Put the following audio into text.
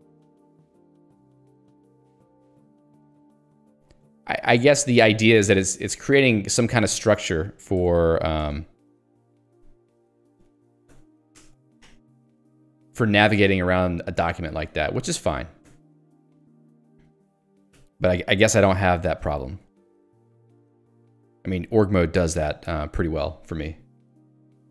I guess the idea is that it's creating some kind of structure for navigating around a document like that, which is fine. But I guess I don't have that problem. I mean, org mode does that pretty well for me.